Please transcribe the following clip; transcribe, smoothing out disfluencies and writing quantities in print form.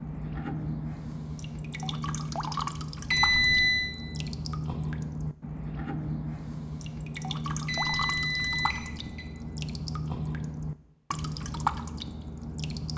(no speech)